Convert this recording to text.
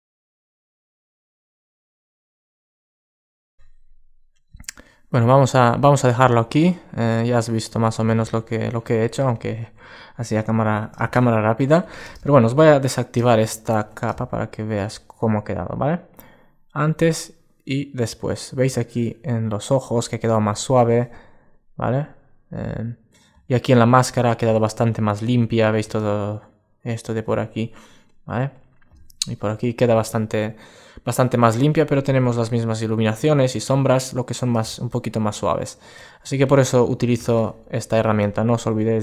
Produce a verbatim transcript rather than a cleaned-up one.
Bueno, vamos a, vamos a dejarlo aquí. Eh, ya has visto más o menos lo que, lo que he hecho, aunque así a cámara, a cámara rápida. Pero bueno, os voy a desactivar esta capa para que veas cómo ha quedado, ¿vale? Antes y después. Veis aquí en los ojos que ha quedado más suave, ¿vale? Eh, y aquí en la máscara ha quedado bastante más limpia. Veis todo esto de por aquí, ¿vale? Y por aquí queda bastante, bastante más limpia, pero tenemos las mismas iluminaciones y sombras, lo que son más, un poquito más suaves. Así que por eso utilizo esta herramienta. No os olvidéis